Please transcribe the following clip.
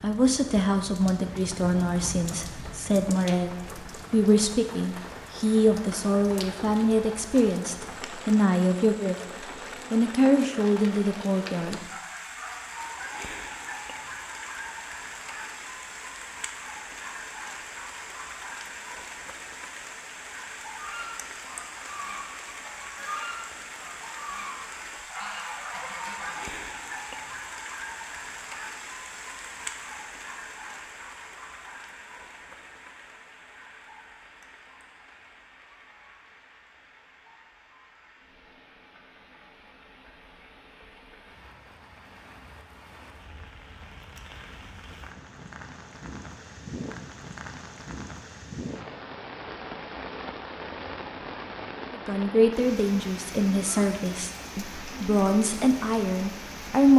"I was at the house of Monte Cristo on our sins," said Morel. "We were speaking, he of the sorrow your family had experienced, and I of your birth, when a carriage rolled into the courtyard. On greater dangers in his service. Bronze and iron are